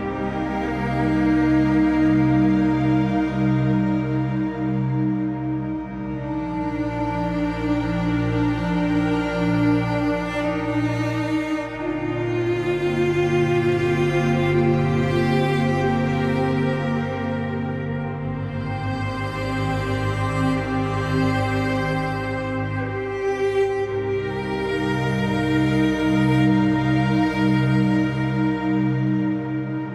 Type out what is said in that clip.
(no speech)